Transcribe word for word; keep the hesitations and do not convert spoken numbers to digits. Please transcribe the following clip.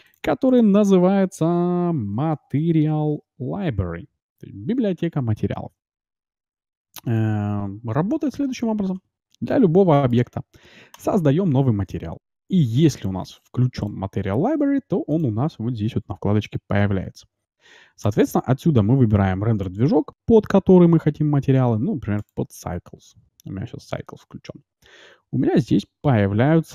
который называется Material Library, то есть библиотека материалов. Работает следующим образом. Для любого объекта создаем новый материал. И если у нас включен Material Library, то он у нас вот здесь вот на вкладочке появляется. Соответственно, отсюда мы выбираем рендер-движок, под который мы хотим материалы. Ну, например, под Cycles. У меня сейчас Cycles включен. У меня здесь появляются